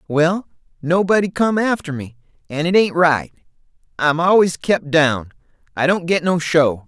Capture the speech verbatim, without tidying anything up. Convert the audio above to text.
Well, nobody come after me, and it ain't right. I'm always kept down. I don't get no show.